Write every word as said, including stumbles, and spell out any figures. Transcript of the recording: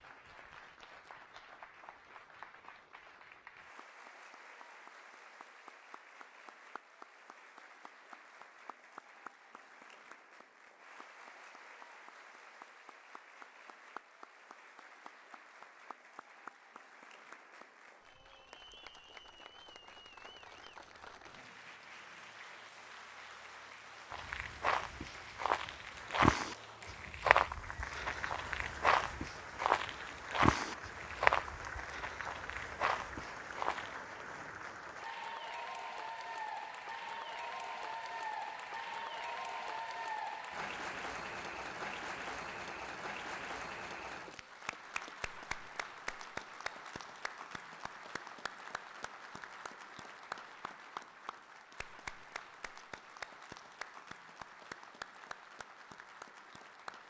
(no speech)